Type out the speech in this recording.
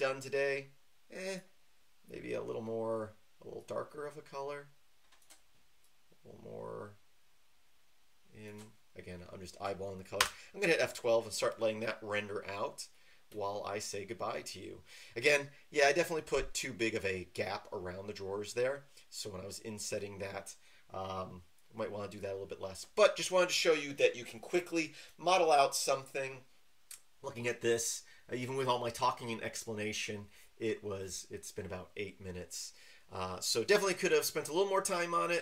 done today, maybe a little darker of a color, a little more in. Again, I'm just eyeballing the color. I'm going to hit F12 and start letting that render out while I say goodbye to you. Again, yeah, I definitely put too big of a gap around the drawers there. So when I was insetting that, I might want to do that a little bit less. But just wanted to show you that you can quickly model out something. Looking at this, even with all my talking and explanation, it's been about 8 minutes. So definitely could have spent a little more time on it.